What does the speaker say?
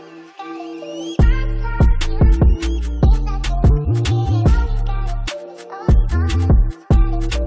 (no speech)